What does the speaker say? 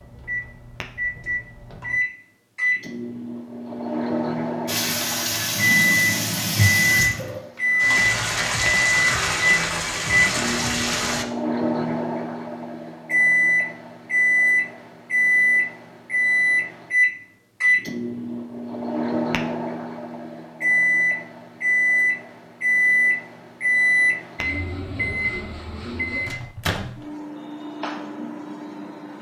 (no speech)